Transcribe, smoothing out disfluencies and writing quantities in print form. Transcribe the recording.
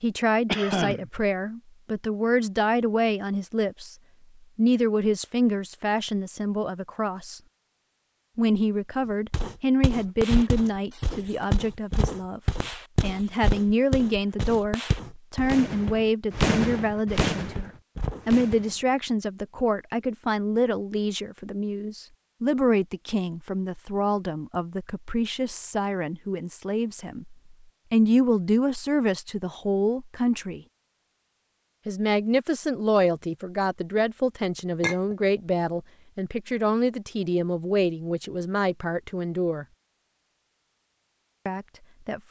He tried to recite a prayer, but the words died away on his lips, neither would his fingers fashion the symbol of a cross. When he recovered, Henry had bidden good night to the object of his love, and, having nearly gained the door, turned and waved a tender valediction to her. Amid the distractions of the court I could find little leisure for the muse. Liberate the king from the thraldom of the capricious siren who enslaves him, and you will do a service to the whole country. His magnificent loyalty forgot the dreadful tension of his own great battle, and pictured only the tedium of waiting which it was my part to endure. Fact that